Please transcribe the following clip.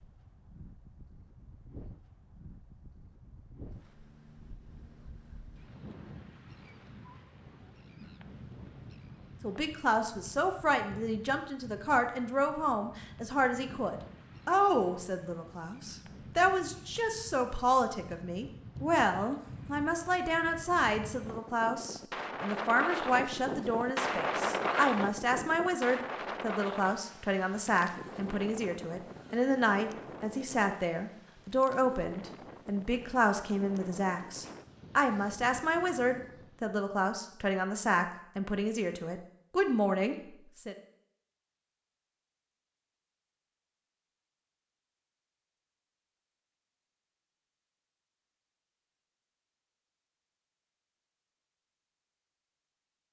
So Big Klaus was so frightened that he jumped into the cart and drove home as hard as he could. "Oh," said Little Klaus, "that was just so politic of me." "Well, I must lie down outside," said Little Klaus, and the farmer's wife shut the door in his face. "I must ask my wizard," said Little Klaus, putting on the sack and putting his ear to it. And in the night, as he sat there, the door opened and Big Klaus came in with his axe. "I must ask my wizard," said Little Klaus, putting on the sack and putting his ear to it. "Good morning," said